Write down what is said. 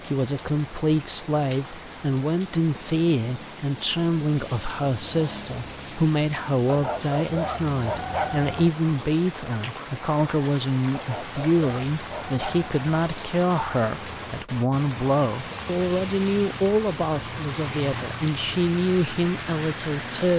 He was a complete slave, and went in fear and trembling of her sister, who made her work day and night, and even beat her. The conqueror was in a fury that he could not kill her at one blow. He already knew all about Lizaveta, and she knew him a little too.